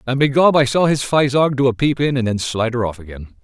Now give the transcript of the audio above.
And begob I saw his physog do a peep in and then slide her off again.